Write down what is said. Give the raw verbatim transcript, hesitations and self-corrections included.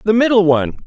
The middle one,